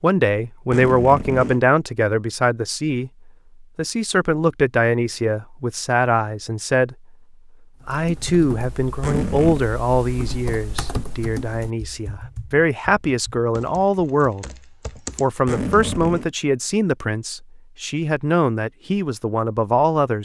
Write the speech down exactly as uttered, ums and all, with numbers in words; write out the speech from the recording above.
One day, when they were walking up and down together beside the sea, the sea serpent looked at Dionysia with sad eyes and said, "I too have been growing older all these years, dear Dionysia, very happiest girl in all the world, for from the first moment that she had seen the prince, she had known that he was the one above all others